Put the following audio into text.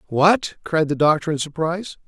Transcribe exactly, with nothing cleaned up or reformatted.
"What?" cried the doctor in surprise.